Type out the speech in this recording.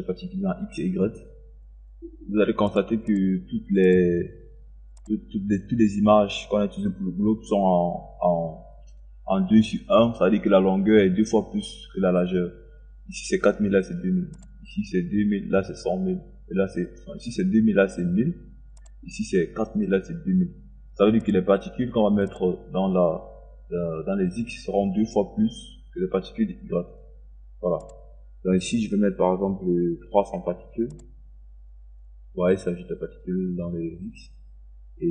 particulièrement X et Y, vous allez constater que toutes les images qu'on a utilisées pour le globe sont en 2:1, ça veut dire que la longueur est 2 fois plus que la largeur. Ici c'est 4000, là c'est 2000. Ici c'est 2000, là c'est 100 000. Et là ici c'est 2000, là c'est 1000. Ici c'est 4000, là c'est 2000. Ça veut dire que les particules qu'on va mettre dans les X seront 2 fois plus que les particules Y. Voilà. Donc ici je vais mettre par exemple 300 particules. Vous voyez, il s'agit de particules dans les X.